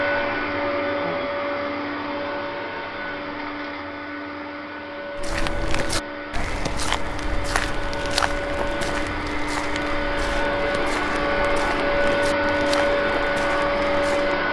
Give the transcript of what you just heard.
(no speech)